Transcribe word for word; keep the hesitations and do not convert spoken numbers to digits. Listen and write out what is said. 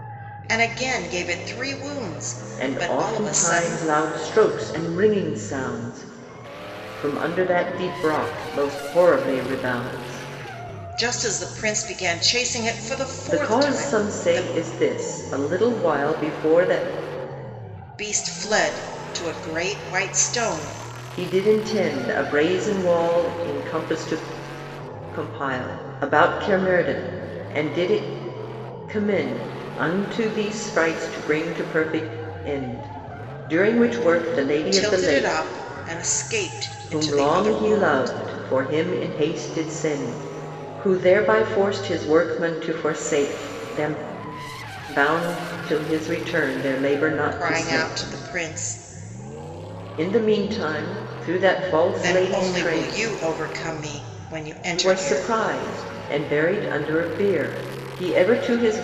and again gave it three wounds, and but all of a sudden loud strokes and ringing sounds from under that deep rock most horribly rebounds. Just as the prince began chasing it for the fourth time. The cause, time, some say, the is this: a little while before that beast fled to a great white stone, he did intend a brazen wall in compass to compile about Caermerdin, and did it commend unto these sprites to bring to perfect end, during which work the Lady of the Lake it up and escaped whom into long the he loved, for him in haste did send, who thereby forced his workmen to forsake them, bound till his return their labor not crying to out to the prince, in the meantime, through that false then lady's only train, will you overcome me when you enter was here. Surprised and buried under a bier, he ever to his